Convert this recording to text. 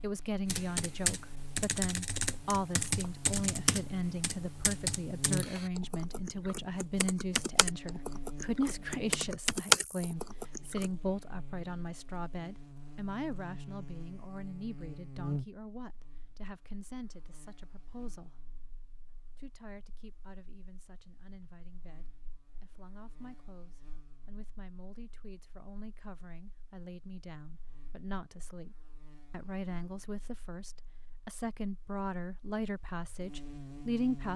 It was getting beyond a joke, but then all this seemed only a fit ending to the perfectly absurd arrangement into which I had been induced to enter. "Goodness gracious," I exclaimed, sitting bolt upright on my straw bed. "Am I a rational being or an inebriated donkey or what, to have consented to such a proposal?" Too tired to keep out of even such an uninviting bed, I flung off my clothes, and with my moldy tweeds for only covering, I laid me down, but not to sleep. At right angles with the first, a second, broader, lighter passage, leading past